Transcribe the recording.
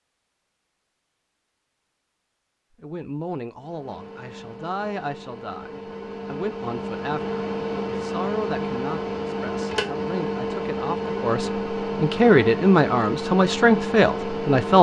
It went moaning all along, I shall die, I shall die. I went on foot after her, with sorrow that cannot be expressed. At length I took it off the horse, and carried it in my arms till my strength failed, and I fell